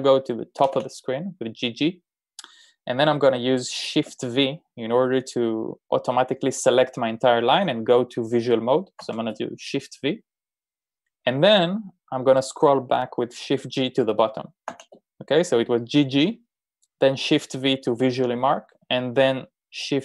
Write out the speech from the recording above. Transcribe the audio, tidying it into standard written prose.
go to the top of the screen with GG, and then I'm going to use Shift-V in order to automatically select my entire line and go to visual mode. So I'm going to do Shift-V, and then I'm going to scroll back with Shift-G to the bottom. Okay, so it was GG, then Shift-V to visually mark, and then Shift